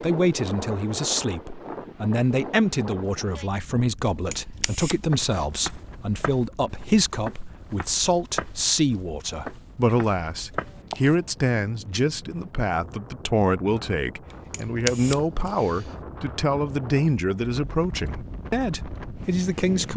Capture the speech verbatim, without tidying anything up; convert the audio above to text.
They waited until he was asleep, and then they emptied the water of life from his goblet and took it themselves, and filled up his cup with salt sea water. But alas, here it stands just in the path that the torrent will take, and we have no power to tell of the danger that is approaching. Dead. It is the king's